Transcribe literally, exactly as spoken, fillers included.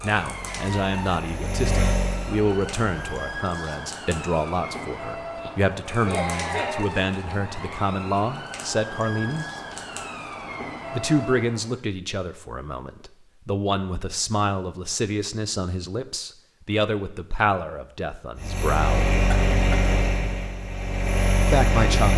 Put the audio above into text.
Now, as I am not egotistic, we will return to our comrades and draw lots for her. You have determined to abandon her to the common law, said Carlini. The two brigands looked at each other for a moment, the one with a smile of lasciviousness on his lips, the other with the pallor of death on his brow. Back, my child,